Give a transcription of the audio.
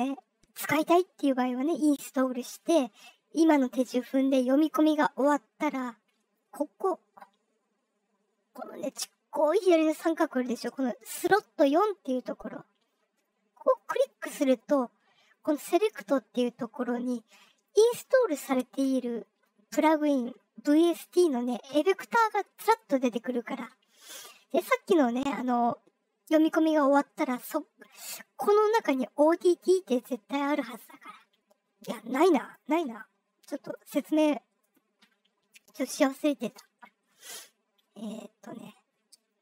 ね、使いたいっていう場合はね、インストールして、今の手順踏んで読み込みが終わったら、このね、ちっこい左の三角あるでしょ、このスロット4っていうところ。ここをクリックすると、このセレクトっていうところに、インストールされているプラグイン、VST のね、エフェクターがつらっと出てくるから。で、さっきのね、読み込みが終わったら、この中に OTT って絶対あるはずだから。いや、ないな。ちょっと説明、し忘れてた。